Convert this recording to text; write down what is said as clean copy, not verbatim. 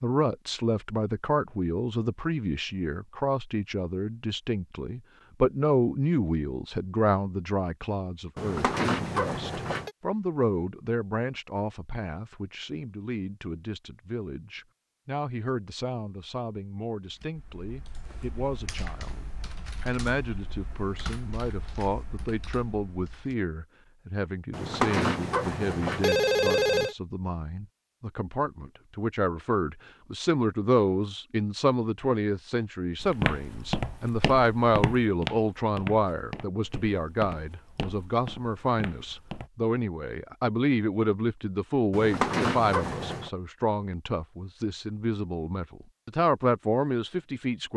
The ruts left by the cartwheels of the previous year crossed each other distinctly, but no new wheels had ground the dry clods of earth into dust. From the road there branched off a path which seemed to lead to a distant village. Now he heard the sound of sobbing more distinctly. It was a child. An imaginative person might have thought that they trembled with fear at having to descend into the heavy, dense darkness of the mine. The compartment to which I referred was similar to those in some of the 20th century submarines, and the 5-mile reel of Ultron wire that was to be our guide was of gossamer fineness, though anyway, I believe it would have lifted the full weight of the 5 of us, so strong and tough was this invisible metal. The tower platform is 50 feet square.